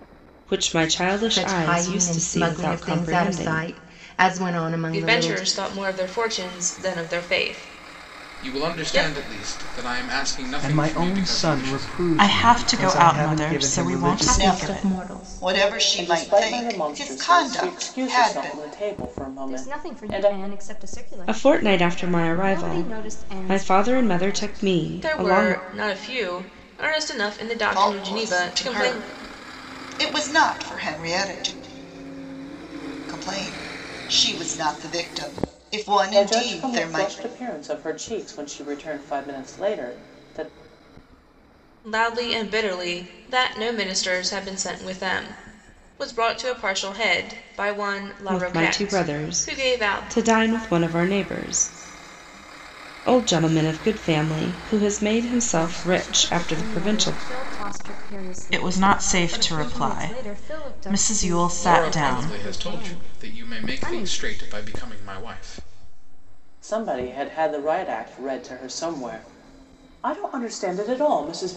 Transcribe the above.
which my childish eyes used to see without comprehending. As went on among the adventurers thought more of their fortunes than of their faith. You will understand at least that I am asking nothing. And my own son reproves me. I have to go out, Mother, so we won't speak of it. Whatever she might think, his conduct had been. There's nothing for you, Anne, except a circular. A fortnight after my arrival, my father and mother took me. There were, not a few, earnest enough in the doctrine of Geneva to complain. It was not for Henrietta to complain. She was not the victim. If one indeed from there the might flushed appearance of her cheeks when she returned 5 minutes later, that loudly and bitterly that no ministers had been sent with them, was brought to a partial head by one La Roquette, with my 2 brothers, who gave out to dine with one of our neighbors, old gentleman of good family, who has made himself rich after the provincial. It was not safe to reply. Mrs. Yule sat down. Has told you that you may make things straight by becoming my wife. Somebody had the riot act read to her somewhere. I don't understand it at all, Mrs.